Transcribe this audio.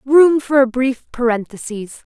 Room for a brief parenthesis.